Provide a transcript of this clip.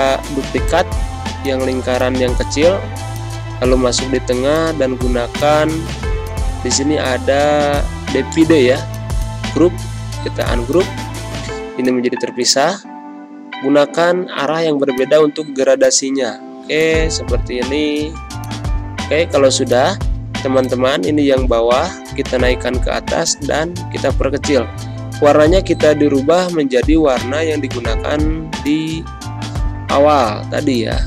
duplikat yang lingkaran yang kecil, lalu masuk di tengah dan gunakan di sini ada divide ya, grup, kita ungroup, ini menjadi terpisah. Gunakan arah yang berbeda untuk gradasinya. Oke, seperti ini. Oke, kalau sudah teman-teman, ini yang bawah kita naikkan ke atas dan kita perkecil. Warnanya kita dirubah menjadi warna yang digunakan di awal tadi ya.